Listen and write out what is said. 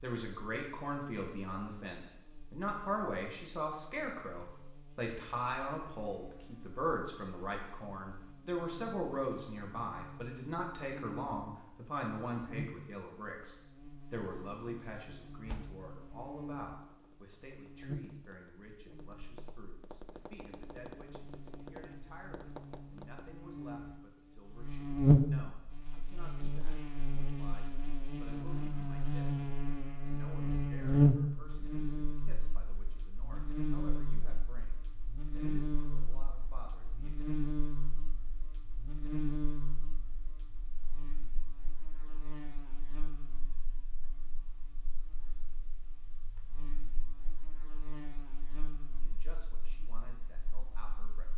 There was a great cornfield beyond the fence, and not far away she saw a scarecrow placed high on a pole to keep the birds from the ripe corn. There were several roads nearby, but it did not take her long to find the one paved with yellow bricks. There were lovely patches of greensward all about, with stately trees bearing rich and luscious fruits. The feet of the dead witch had disappeared entirely, and nothing was left but the silver shoe. No, I cannot do that, he replied, but I will give you my kiss. No one will dare for a person who has been kissed by the witch of the north. However, you have brains, and it is worth a lot of bother to be a king.